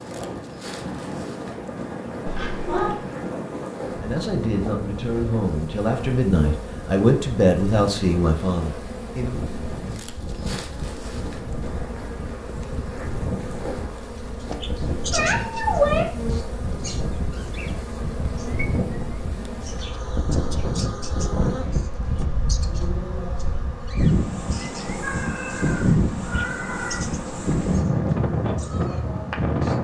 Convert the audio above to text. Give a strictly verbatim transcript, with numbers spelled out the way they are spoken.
And as I did not return home until after midnight, I went to bed without seeing my father. It